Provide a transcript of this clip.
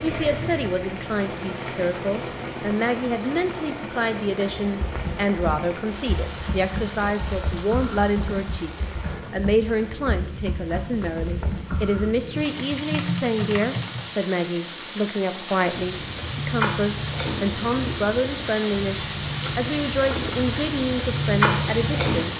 Lucy had said he was inclined to be satirical, and Maggie had mentally supplied the addition and rather conceded. The exercise brought the warm blood into her cheeks and made her inclined to take her lesson merrily. "It is a mystery easily explained, dear," said Maggie, looking up quietly, comfort, and Tom's brotherly friendliness, as we rejoice in good news of friends at a distance.